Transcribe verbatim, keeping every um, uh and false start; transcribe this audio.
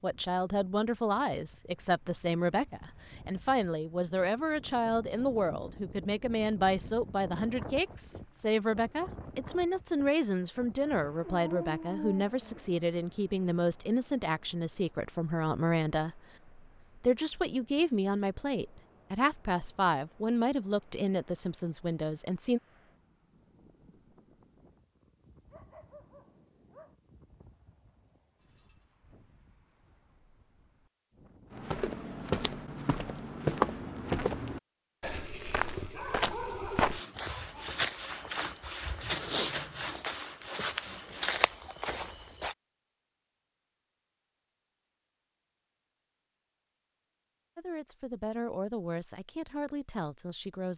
What child had wonderful eyes, except the same Rebecca? And finally, was there ever a child in the world who could make a man buy soap by the hundred cakes, save Rebecca? "It's my nuts and raisins from dinner," replied Rebecca, who never succeeded in keeping the most innocent action a secret from her Aunt Miranda. "They're just what you gave me on my plate." At half past five one might have looked in at the Simpsons' windows and seen whether it's for the better or the worse, I can't hardly tell till she grows